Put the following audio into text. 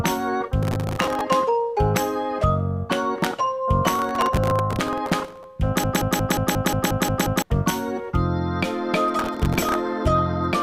(no speech)